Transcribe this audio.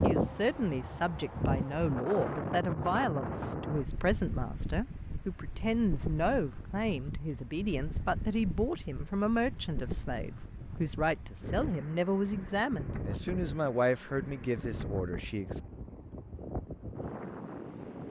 He is certainly subject by no law but that of violence to his present master, who pretends no claim to his obedience but that he bought him from a merchant of slaves, whose right to sell him never was examined." As soon as my wife heard me give this order, she exclaimed,